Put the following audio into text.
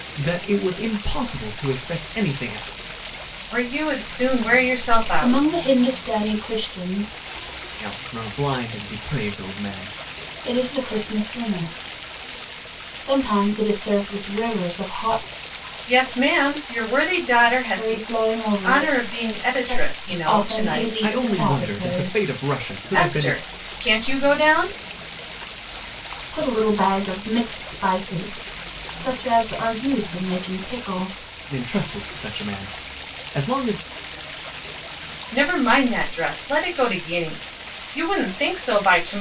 that it was impossible to expect anything out of it. Or you would soon wear yourself out. Among the Hindustani Christians, else from a blind and depraved old man, it is the Christmas dinner. Sometimes it is served with rivers of hot... Yes, ma'am. Your worthy daughter has the honor of being editress, you know, tonight. I only wondered if the fate of Russia could have been... Esther, can't you go down? Put a little bag of mixed spices, such as are used in making pickles. Entrusted to such a man. As long as... Never mind that dress. Let it go to Guinea. You wouldn't think so by tomorrow.